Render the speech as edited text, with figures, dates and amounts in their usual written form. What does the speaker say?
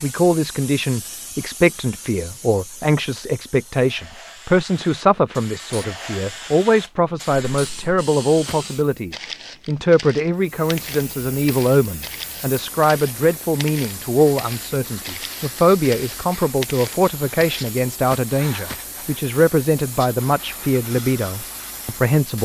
We call this condition expectant fear or anxious expectation. Persons who suffer from this sort of fear always prophesy the most terrible of all possibilities, interpret every coincidence as an evil omen, and ascribe a dreadful meaning to all uncertainty. The phobia is comparable to a fortification against outer danger, which is represented by the much-feared libido. Comprehensible